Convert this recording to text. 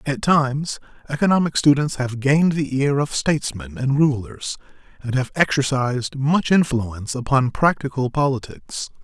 At times, economic students have gained the ear of statesmen and rulers, and have exercised much influence upon practical politics.